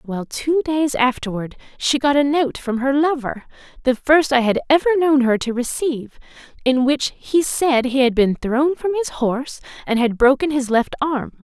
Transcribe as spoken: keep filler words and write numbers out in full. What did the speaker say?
Well, two days afterward, she got a note from her lover, the first I had ever known her to receive, in which he said he had been thrown from his horse and had broken his left arm.